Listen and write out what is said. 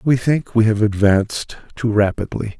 We think we have advanced too rapidly.